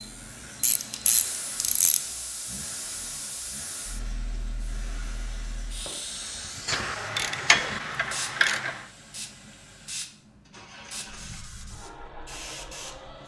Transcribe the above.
(no speech)